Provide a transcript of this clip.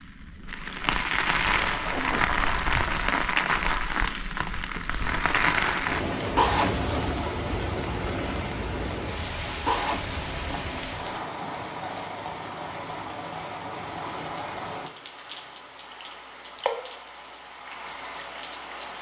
(no speech)